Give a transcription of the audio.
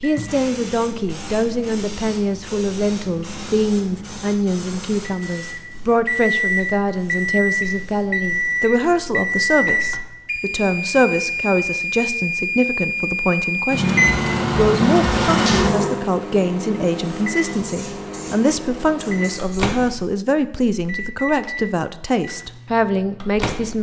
Here stands a donkey, dozing under panniers full of lentils, beans, onions and cucumbers, brought fresh from the gardens and terraces of Galilee. The rehearsal of the service. The term service carries a suggestion significant for the point in question. It grows more perfunctory as the cult gains in age and consistency, and this perfunctoriness of the rehearsal is very pleasing to the correct devout taste. Travelling makes this